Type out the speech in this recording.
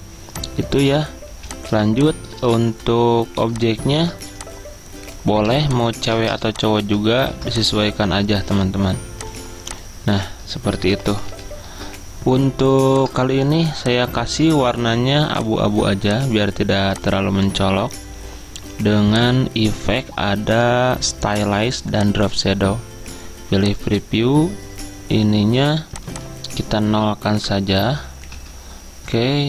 itu ya. Lanjut untuk objeknya, boleh mau cewek atau cowok juga, disesuaikan aja teman-teman. Nah seperti itu. Untuk kali ini saya kasih warnanya abu-abu aja biar tidak terlalu mencolok, dengan efek ada stylize dan drop shadow. Pilih preview, ininya kita nolkan saja. Oke,